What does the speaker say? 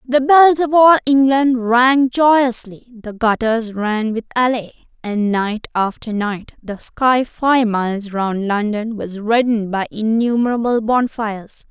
The bells of all England rang joyously, the gutters ran with allay, and night after night the sky 5 miles round London was reddened by innumerable bonfires.